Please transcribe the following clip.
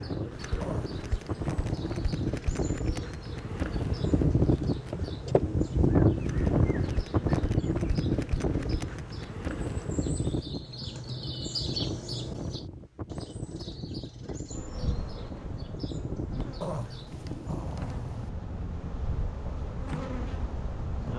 (no speech)